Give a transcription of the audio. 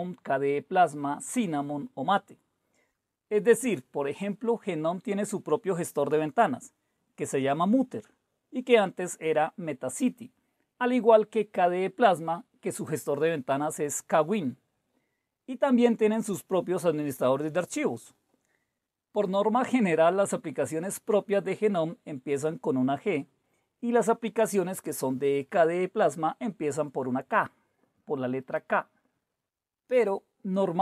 KDE Plasma, Cinnamon o Mate. Es decir, por ejemplo, GNOME tiene su propio gestor de ventanas, que se llama Mutter, y que antes era Metacity, al igual que KDE Plasma, que su gestor de ventanas es KWin. Y también tienen sus propios administradores de archivos. Por norma general, las aplicaciones propias de GNOME empiezan con una G, y las aplicaciones que son de KDE Plasma empiezan por una K, por la letra K. Pero normalmente